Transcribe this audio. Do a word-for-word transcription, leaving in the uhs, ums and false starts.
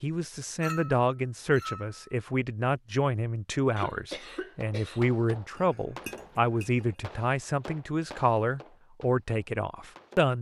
He was to send the dog in search of us if we did not join him in two hours, and if we were in trouble, I was either to tie something to his collar or take it off. Done.